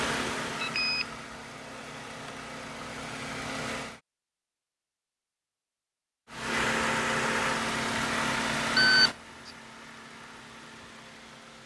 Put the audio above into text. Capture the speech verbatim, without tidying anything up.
(no speech)